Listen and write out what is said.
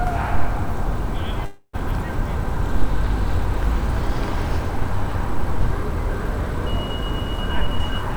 (no speech)